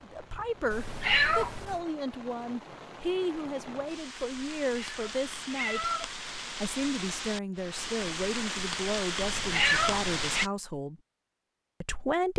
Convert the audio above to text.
Piper, the brilliant one. He who has waited for years for this night. I seem to be staring there still, waiting for the blow destined to shatter this household. 20